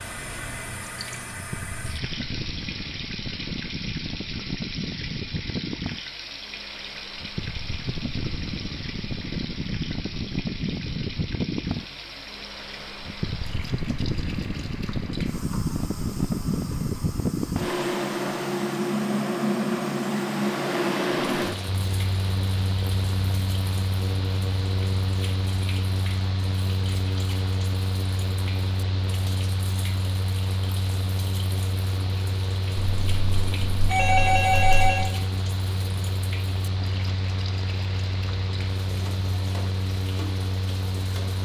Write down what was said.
(no speech)